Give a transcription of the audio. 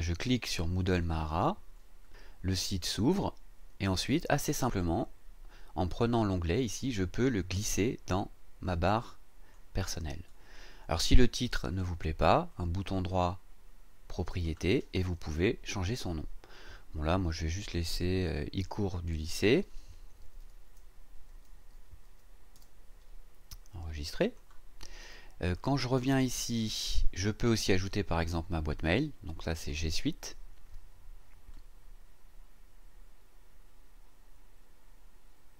Je clique sur Moodle Mahara, le site s'ouvre et ensuite, assez simplement, en prenant l'onglet ici, je peux le glisser dans ma barre personnelle. Alors si le titre ne vous plaît pas, un bouton droit propriété et vous pouvez changer son nom. Bon là, moi je vais juste laisser e-cours du lycée. Enregistrer. Quand je reviens ici, je peux aussi ajouter par exemple ma boîte mail. Donc là c'est G Suite.